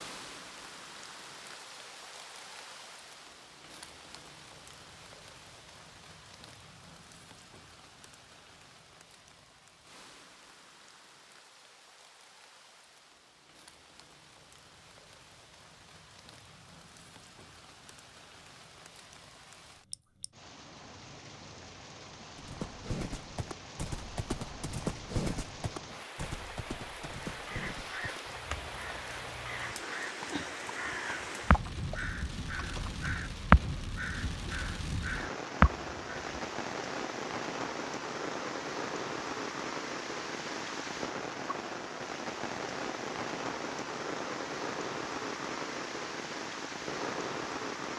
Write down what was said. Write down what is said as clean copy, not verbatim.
(no speech)